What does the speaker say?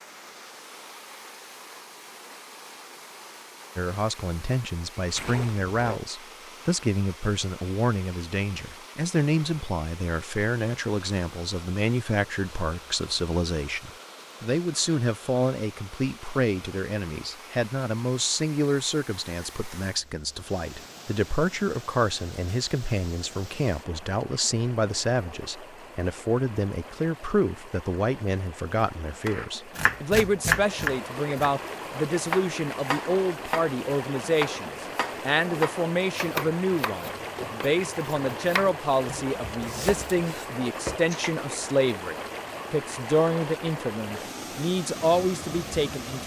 their hostile intentions by springing their rattles, thus giving a person a warning of his danger. As their names imply, they are fair natural examples of the manufactured parks of civilization. They would soon have fallen a complete prey to their enemies, had not a most singular circumstance put the Mexicans to flight. The departure of Carson and his companions from camp was doubtless seen by the savages, and afforded them a clear proof that the white men had forgotten their fears. It labored specially to bring about the dissolution of the old party organizations, and the formation of a new one, based upon the general policy of resisting the extension of slavery. Picts during the interim needs always to be taken into